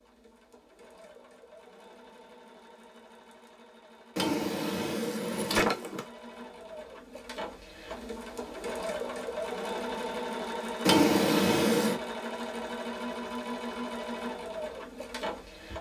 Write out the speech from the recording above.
(no speech)